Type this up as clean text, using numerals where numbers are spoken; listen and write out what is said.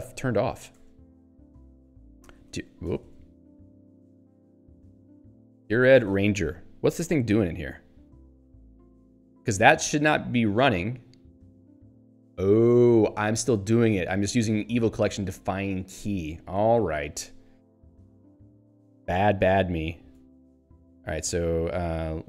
turned off. Whoop. Irred Ranger. What's this thing doing in here? Because that should not be running. Oh, I'm still doing it. I'm just using Evo Collection define key. All right. Bad me. All right, so